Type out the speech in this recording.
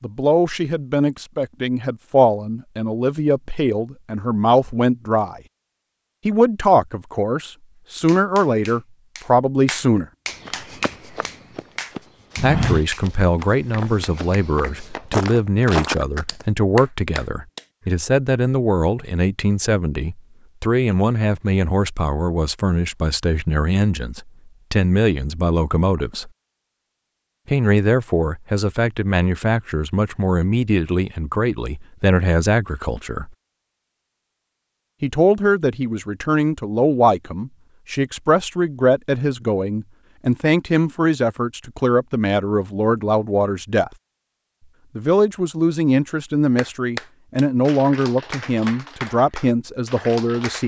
The blow she had been expecting had fallen, and Olivia paled and her mouth went dry. He would talk, of course, sooner or later, probably sooner. Factories compel great numbers of laborers to live near each other and to work together. It is said that in the world, in 1870, 3.5 million horsepower was furnished by stationary engines, 10 millions by locomotives. Machinery, therefore, has affected manufactures much more immediately and greatly than it has agriculture. He told her that he was returning to Low Wycombe. She expressed regret at his going, and thanked him for his efforts to clear up the matter of Lord Loudwater's death. The village was losing interest in the mystery, and it no longer looked to him to drop hints as the holder of the secret.